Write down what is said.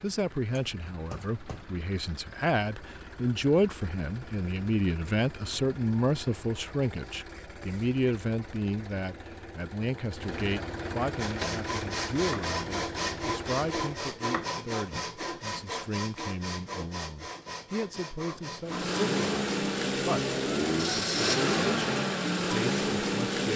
This apprehension, however, we hasten to add, enjoyed for him, in the immediate event, a certain merciful shrinkage, the immediate event being that at Lancaster Gate, Quadling, after his duel rounding, prescribed him for 8:30, as the stream came in alone. He had supposed him such differently, but the days with much